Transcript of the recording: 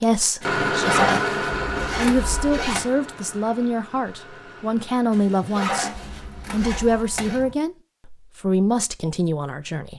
Yes, she said. And you have still preserved this love in your heart. One can only love once. And did you ever see her again? For we must continue on our journey.